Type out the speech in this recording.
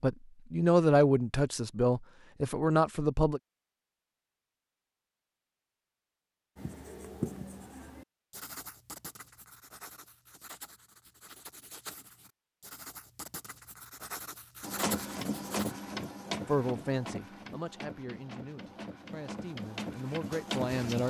But you know that I wouldn't touch this bill if it were not for the public. Fertile fancy, a much happier ingenuity, my esteem, and the more grateful I am that our